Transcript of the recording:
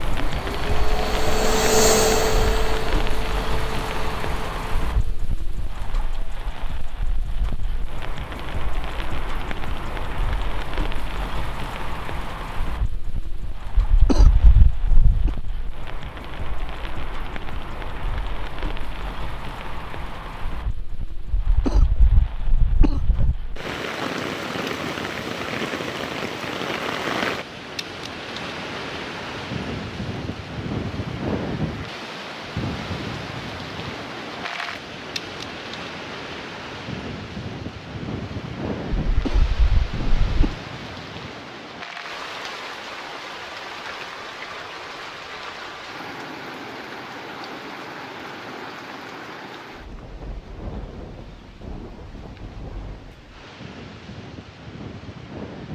(no speech)